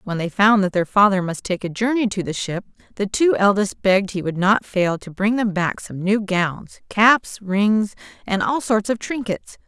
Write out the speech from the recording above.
When they found that their father must take a journey to the ship, the 2 eldest begged he would not fail to bring them back some new gowns, caps, rings, and all sorts of trinkets.